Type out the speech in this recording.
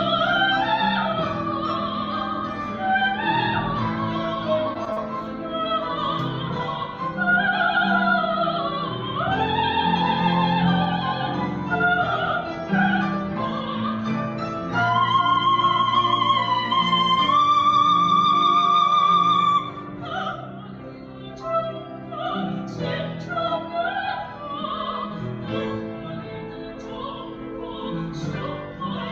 (no speech)